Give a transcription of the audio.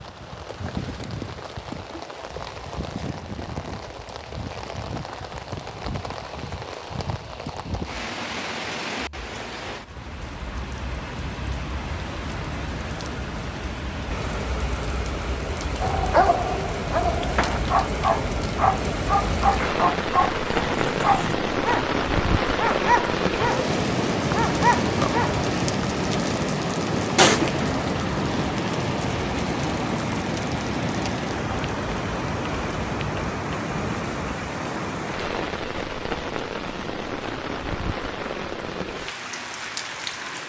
(no speech)